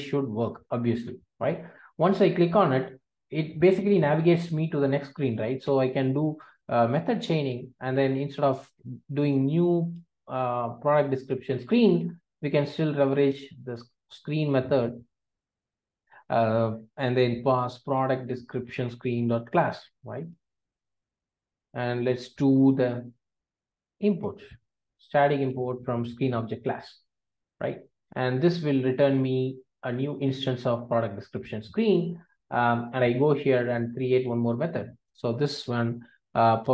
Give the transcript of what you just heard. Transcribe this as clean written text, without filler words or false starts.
should work, obviously, right? Once I click on it, it basically navigates me to the next screen, right? So I can do method chaining, and then instead of doing new product description screen, we can still leverage the screen method and then pass product description screen.class, right? And let's do the import, static import from screen object class, right? And this will return me a new instance of product description screen. And I go here and create one more method. So this one,